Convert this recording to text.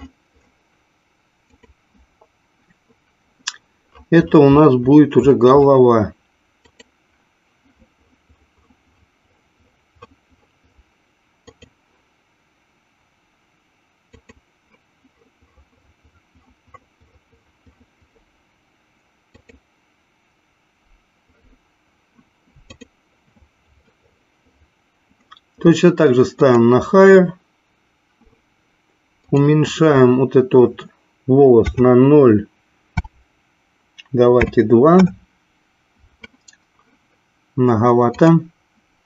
Это у нас будет уже голова. Точно так же ставим на Higher. Уменьшаем вот этот вот волос на 0. Давайте 2. Многовато.